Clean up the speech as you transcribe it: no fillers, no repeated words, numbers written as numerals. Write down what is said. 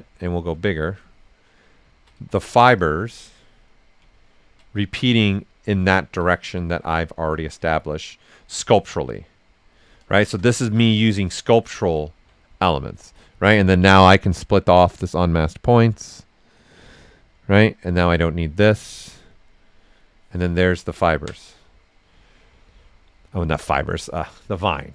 and we'll go bigger, the fibers repeating in that direction that I've already established sculpturally, right? So this is me using sculptural elements, right? And then now I can split off this unmasked points, right? And now I don't need this. And then there's the fibers. Oh, not fibers, the vine.